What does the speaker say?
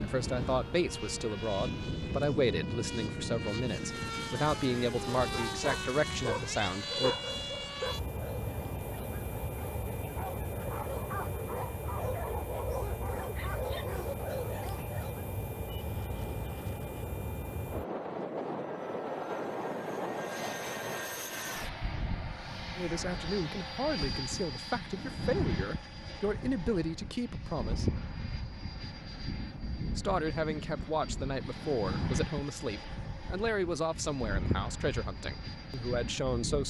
At first I thought Bates was still abroad, but I waited, listening for several minutes, without being able to mark the exact direction of the sound, or... This afternoon can hardly conceal the fact of your failure, your inability to keep a promise. Stoddard, having kept watch the night before, was at home asleep, and Larry was off somewhere in the house treasure hunting, who had shown so